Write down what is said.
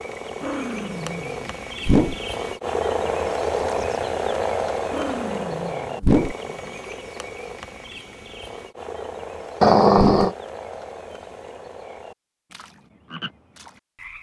(no speech)